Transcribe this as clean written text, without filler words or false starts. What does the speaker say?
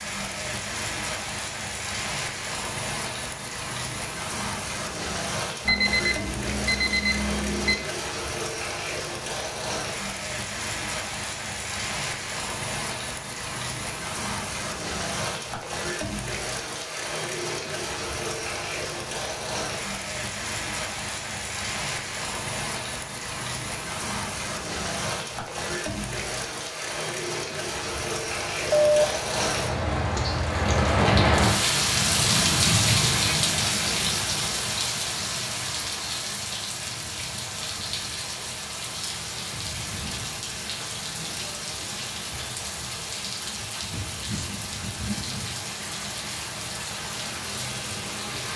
(no speech)